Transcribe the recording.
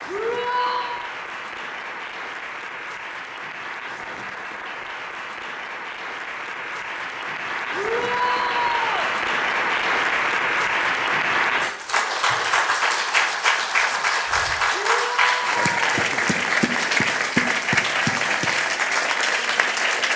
(no speech)